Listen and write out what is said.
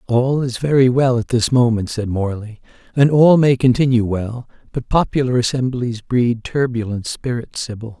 "All is very well at this moment," said Morley, "and all may continue well, but popular assemblies breed turbulent spirits, Sybil.